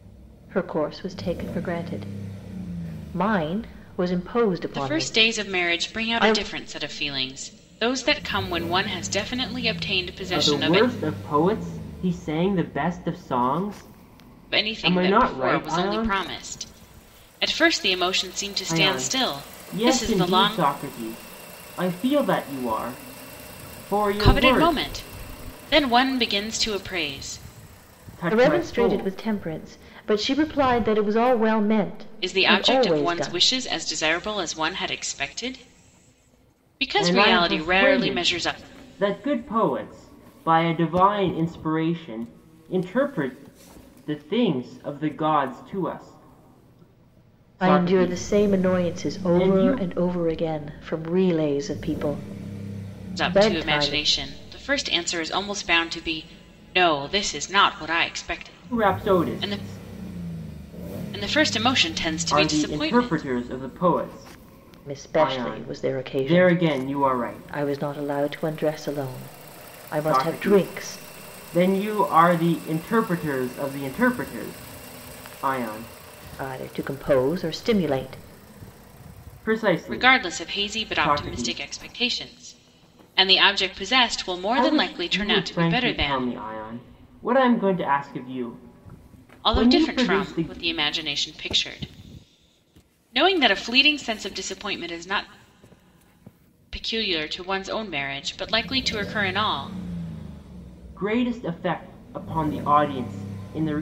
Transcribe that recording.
Her course was taken for granted. Mine was imposed upon me. The first days of marriage bring out a different set of feelings. Those that come when one has definitely obtained possession of it. The worst of poets, he sang the best of songs. Anything that before was only promised. At first the emotions seem to stand still. Yes, this is the long Socrates. I feel that you are. For your coveted moment. Then one begins to appraise. I remonstrated with Temperance, but she replied that it was all well meant. Is the object of one's wishes as desirable as one had expected? Because reality rarely measures up. That good poets, by a divine inspiration, interpret the things of the gods to us. I endure the same annoyances over and over again from relays of people. It's up to imagination. The first answer is almost bound to be, no, this is not what I expected. Rhapsodists. And the first emotion tends to be disappointment. The interpreters of the poets. Especially was their occasion. There again, you are right. I was not allowed to undress alone. I must have drinks. Then you are the interpreters of the interpreters. Ion. Either to compose or stimulate. Precisely. Regardless of hazy but optimistic expectations. And the object possessed will more than likely turn out to be better than. Tell me, Ion, what I am going to ask of you. Although different from what the imagination pictured. Knowing that a fleeting sense of disappointment is not peculiar to one's own marriage, but likely to occur in all. Greatest effect upon the audience in the